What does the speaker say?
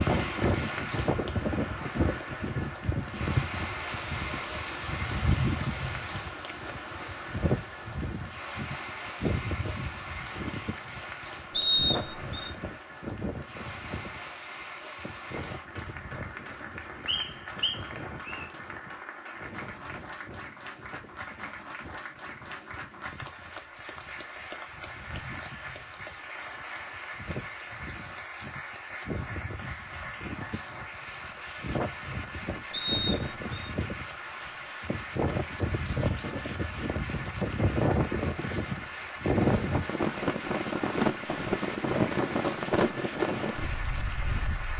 (no speech)